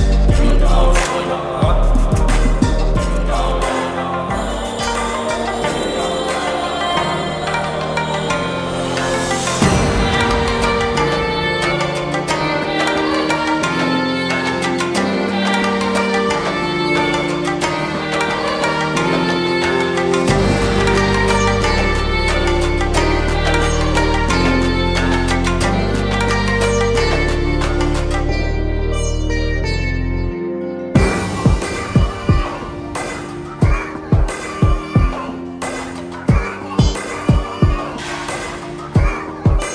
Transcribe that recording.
(no speech)